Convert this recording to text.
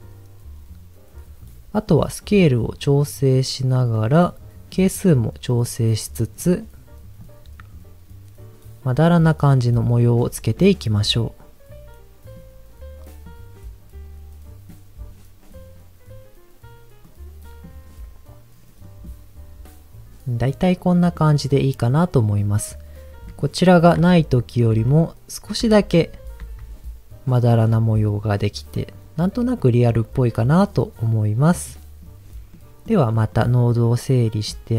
あとはスケールを調整しながら、係数も調整しつつ、まだらな感じの模様をつけていきましょう。だいたいこんな感じでいいかなと思います。こちらがない時よりも少しだけまだらな模様ができて、なんとなくリアルっぽいかなと思います。ではまたノードを整理して